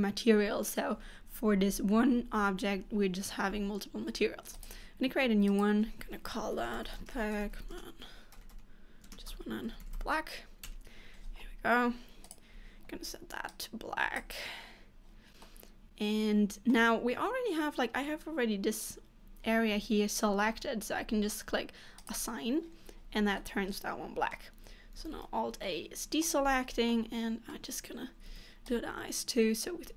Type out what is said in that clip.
materials. So for this one object, we're just having multiple materials. I'm gonna create a new one. I'm gonna call that Pac-Man. Just one on black. Here we go. I'm gonna set that to black. And now we already have, like, I have already this area here selected, so I can just click assign, and that turns that one black. So now Alt A is deselecting, and I'm just gonna do the eyes too. So with